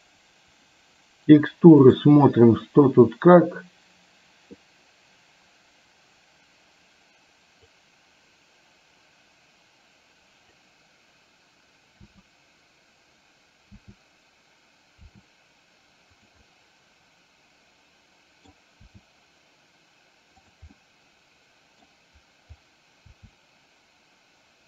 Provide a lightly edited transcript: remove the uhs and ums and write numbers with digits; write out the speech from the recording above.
Текстуры смотрим, что тут как.